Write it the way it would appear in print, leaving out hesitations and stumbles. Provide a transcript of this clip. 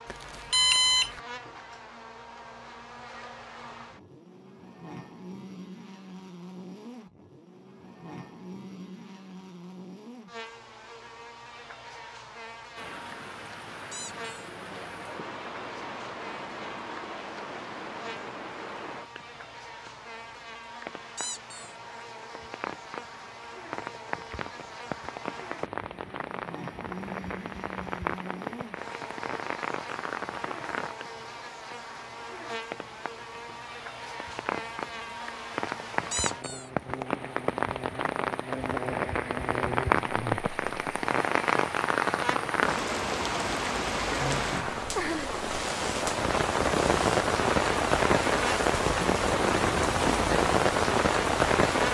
(no speech)